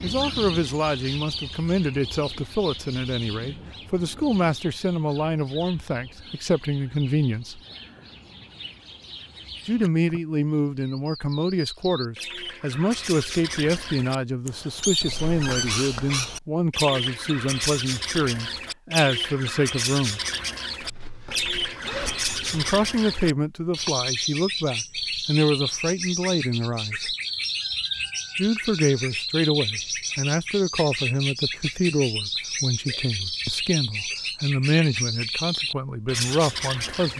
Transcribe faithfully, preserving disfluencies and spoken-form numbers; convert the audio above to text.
His offer of his lodging must have commended itself to Phillotson at any rate, for the schoolmaster sent him a line of warm thanks, accepting the convenience. Jude immediately moved into more commodious quarters, as much to escape the espionage of the suspicious landlady who had been one cause of Sue's unpleasant experience, as for the sake of room. In crossing the pavement to the fly, she looked back, and there was a frightened light in her eyes. Jude forgave her straight away, and asked her to call for him at the cathedral works when she came. The scandal and the management had consequently been rough on Pleasant.